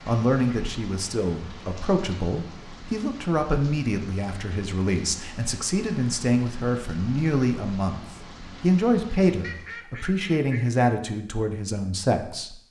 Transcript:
On learning that she was still approachable, he looked her up immediately after his release and succeeded in staying with her for nearly a month. He enjoys Pater, appreciating his attitude toward his own sex.